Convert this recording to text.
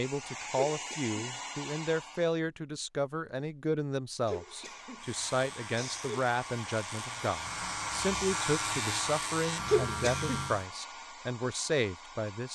able to call a few who, in their failure to discover any good in themselves, to cite against the wrath and judgment of God, simply took to the suffering and death of Christ, and were saved by this